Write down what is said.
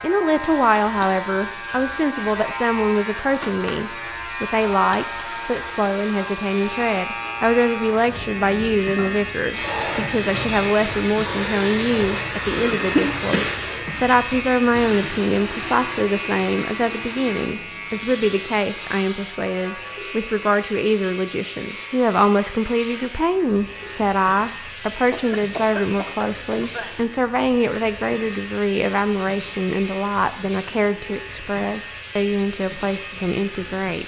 In a little while, however, I was sensible that someone was approaching me with a light, but slow and hesitating tread. I would rather be lectured by you than the vicar, because I should have less remorse in telling you, at the end of the discourse, that I preserve my own opinion precisely the same as at the beginning, as would be the case, I am persuaded, with regard to either logician. You have almost completed your painting, said I, approaching to observe it more closely, and surveying it with a greater degree of admiration and delight than I cared to express, fading into a place of an empty grate.